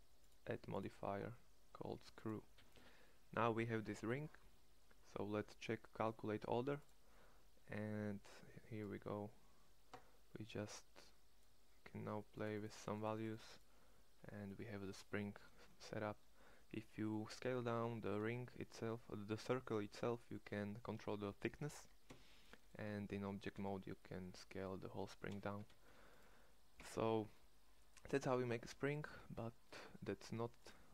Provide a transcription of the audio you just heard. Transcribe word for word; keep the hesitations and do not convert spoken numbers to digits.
add modifier called screw. Now we have this ring, so let's check calculate order, and here we go. We just can now play with some values, and we have the spring set up. If you scale down the ring itself, uh, the circle itself, you can control the thickness, and in object mode you can scale the whole spring down. So that's how we make a spring, but that's not